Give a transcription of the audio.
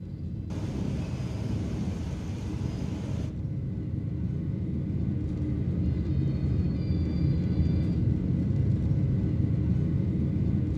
(no speech)